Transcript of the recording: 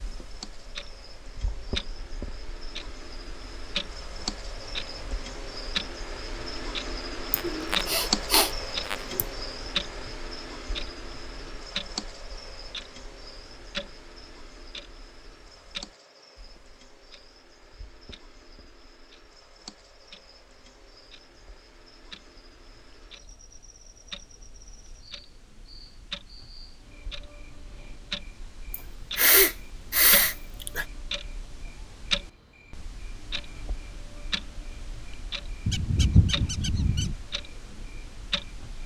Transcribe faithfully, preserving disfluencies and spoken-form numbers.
(no speech)